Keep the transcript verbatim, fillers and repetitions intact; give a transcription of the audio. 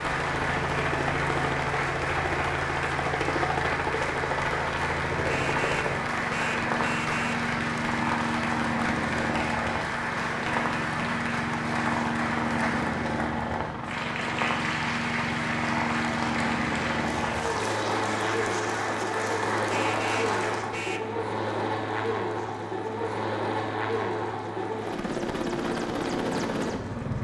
(no speech)